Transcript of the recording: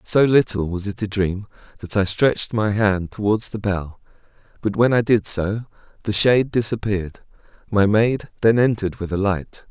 So little was it a dream that I stretched my hand towards the bell, but when I did so, the shade disappeared. My maid then entered with a light.